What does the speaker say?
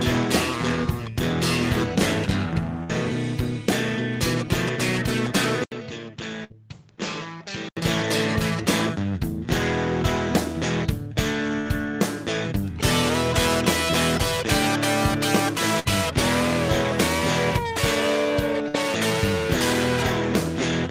(no speech)